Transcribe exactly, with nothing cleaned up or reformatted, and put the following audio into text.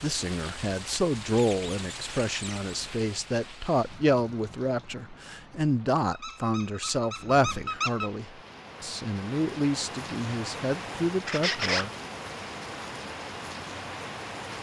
The singer had so droll an expression on his face that Tot yelled with rapture, and Dot found herself laughing heartily, and immediately sticking his head through the trapdoor.